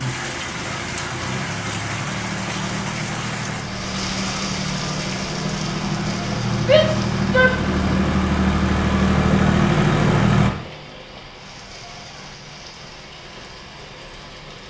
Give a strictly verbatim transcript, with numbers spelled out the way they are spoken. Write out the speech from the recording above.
(no speech)